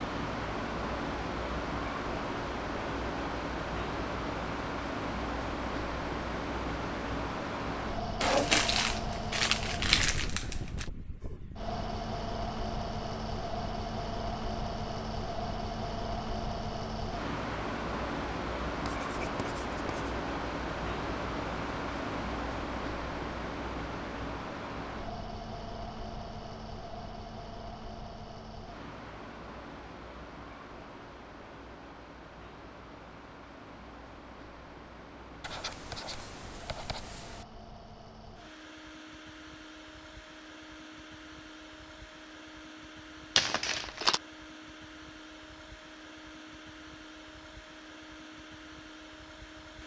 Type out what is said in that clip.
(no speech)